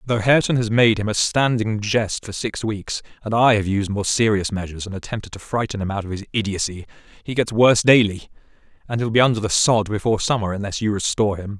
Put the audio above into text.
Though Hareton has made him a standing jest for 6 weeks, and I have used more serious measures and attempted to frighten him out of his idiocy, he gets worse daily, and he'll be under the sod before summer unless you restore him.